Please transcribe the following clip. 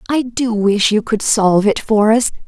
I do wish you could solve it for us.